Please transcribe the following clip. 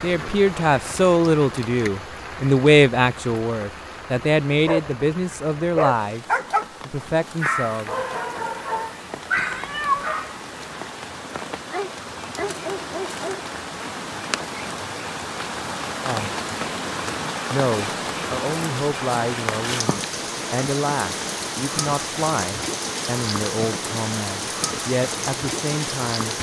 They appeared to have so little to do in the way of actual work that they had made it the business of their lives to perfect themselves. No, our only hope lies in our wings, and alas, we cannot fly, and in their old comrade. Yet, at the same time,